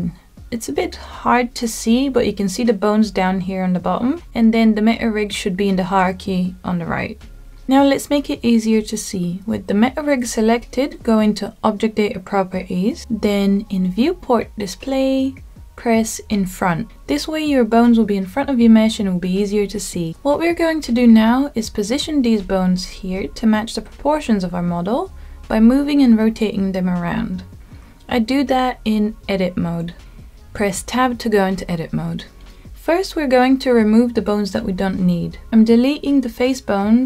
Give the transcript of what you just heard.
It's a bit hard to see, but you can see the bones down here on the bottom, and then the meta rig should be in the hierarchy on the right. Now let's make it easier to see. With the meta rig selected, go into Object Data Properties, then in Viewport Display, press in front. This way your bones will be in front of your mesh and it will be easier to see. What we're going to do now is position these bones here to match the proportions of our model by moving and rotating them around. I do that in edit mode. Press tab to go into edit mode. First we're going to remove the bones that we don't need. I'm deleting the face bones